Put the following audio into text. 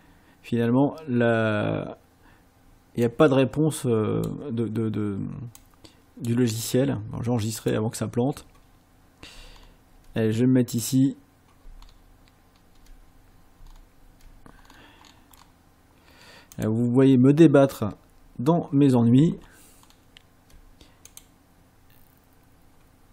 finalement, il n'y a pas de réponse du logiciel. Bon, j'ai enregistré avant que ça plante. Allez, je vais me mettre ici. Vous voyez me débattre dans mes ennuis.